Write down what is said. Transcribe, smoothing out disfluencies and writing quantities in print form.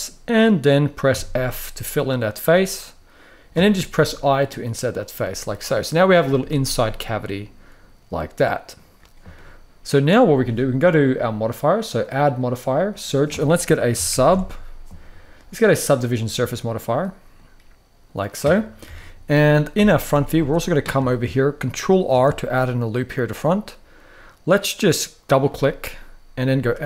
and then press F to fill in that face, and then just press I to insert that face like so. So now we have a little inside cavity like that. So now what we can do, we can go to our modifier, so add modifier, search, and let's get a subdivision surface modifier like so. And in our front view, we're also going to come over here, Control R to add in a loop here to front. Let's just double click and then go